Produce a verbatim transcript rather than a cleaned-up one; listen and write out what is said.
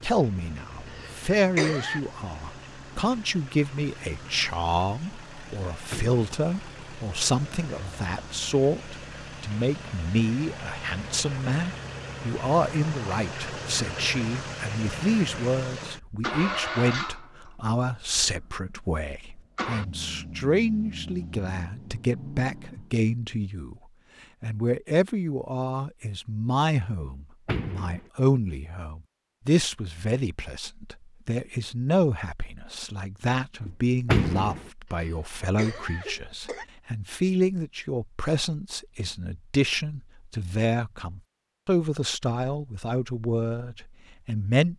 Tell me now, fairy as you are, can't you give me a charm or a philter or something of that sort to make me a handsome man?" "You are in the right," said she, and with these words we each went our separate way. "I am strangely glad to get back again to you, and wherever you are is my home, my only home." This was very pleasant. There is no happiness like that of being loved by your fellow creatures, and feeling that your presence is an addition to their comfort. Over the stile without a word, and meant